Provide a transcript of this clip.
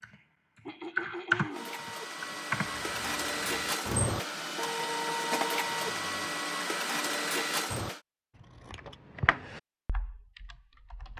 (no speech)